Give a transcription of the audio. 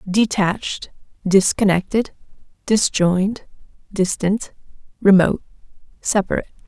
detached, disconnected, disjoined, distant, remote, separate.